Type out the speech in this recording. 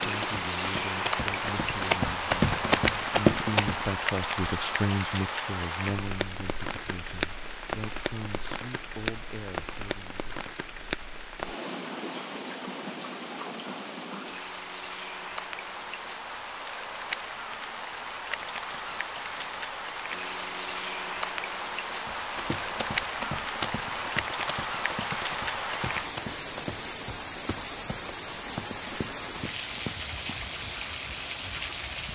us with a strange mixture of memory and anticipation, like some sweet old air floating.